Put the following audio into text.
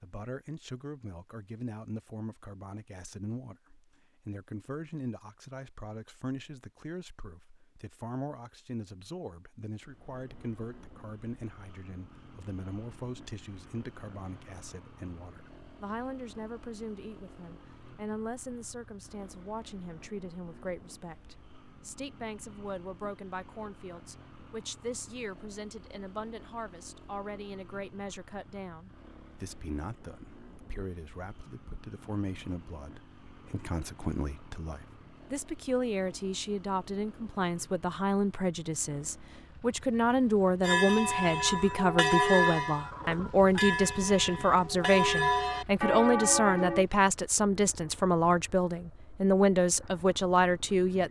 The butter and sugar of milk are given out in the form of carbonic acid and water, and their conversion into oxidized products furnishes the clearest proof that far more oxygen is absorbed than is required to convert the carbon and hydrogen of the metamorphosed tissues into carbonic acid and water. The Highlanders never presumed to eat with him, and unless in the circumstance of watching him, treated him with great respect. Steep banks of wood were broken by cornfields, which this year presented an abundant harvest, already in a great measure cut down. This being not done, the period is rapidly put to the formation of blood, and consequently to life. This peculiarity she adopted in compliance with the Highland prejudices, which could not endure that a woman's head should be covered before wedlock, or indeed disposition for observation, and could only discern that they passed at some distance from a large building, in the windows of which a light or two yet